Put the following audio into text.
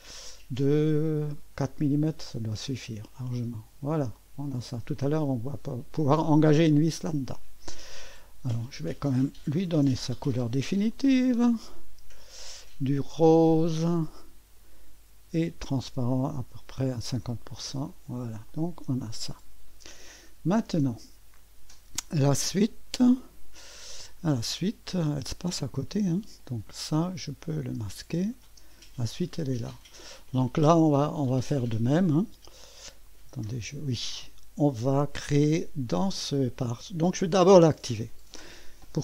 de 4 mm, ça doit suffire largement. Voilà, on a ça. Tout à l'heure, on va pouvoir engager une vis là-dedans. Alors, je vais quand même lui donner sa couleur définitive, du rose et transparent à peu près à 50%. Voilà, donc on a ça. Maintenant, la suite, elle se passe à côté, hein. Donc ça, je peux le masquer. La suite, elle est là. Donc là, on va faire de même, hein. Attendez, oui, on va créer dans ce parse. Donc je vais d'abord l'activer.